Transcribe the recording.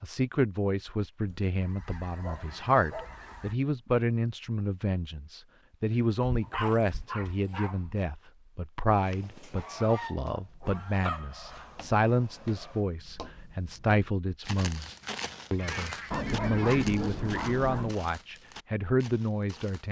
A secret voice whispered to him at the bottom of his heart that he was but an instrument of vengeance, that he was only caressed till he had given death. But pride, but self-love, but madness silenced this voice and stifled its murmurs. But Milady, with her ear on the watch, had heard the noise D'Artagnan